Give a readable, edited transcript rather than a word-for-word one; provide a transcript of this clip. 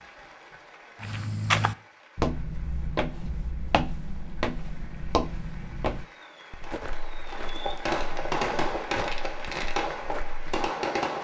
(no speech)